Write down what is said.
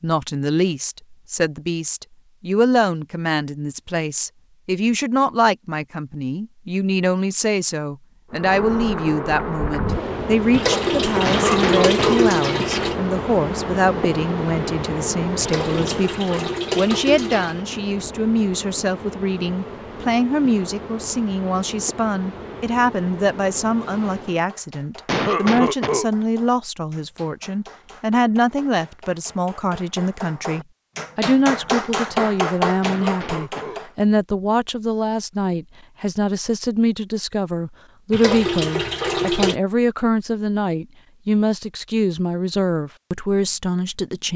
"Not in the least," said the beast. "You alone command in this place. If you should not like my company, you need only say so, and I will leave you that moment." They reached the palace in a very few hours, and the horse, without bidding, went into the same stable as before. When she had done, she used to amuse herself with reading, playing her music or singing while she spun. It happened that by some unlucky accident, the merchant suddenly lost all his fortune, and had nothing left but a small cottage in the country. I do not scruple to tell you that I am unhappy, and that the watch of the last night has not assisted me to discover Ludovico. Upon every occurrence of the night, you must excuse my reserve. But we're astonished at the change